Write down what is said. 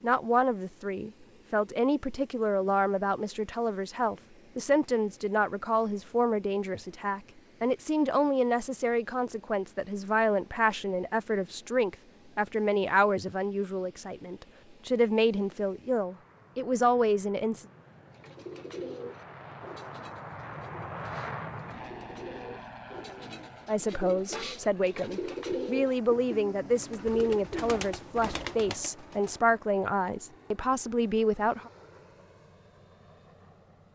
Not one of the three felt any particular alarm about Mr. Tulliver's health. The symptoms did not recall his former dangerous attack, and it seemed only a necessary consequence that his violent passion and effort of strength, after many hours of unusual excitement, should have made him feel ill. It was always an incident. I suppose, said Wakem, really believing that this was the meaning of Tulliver's flushed face and sparkling eyes. May possibly be without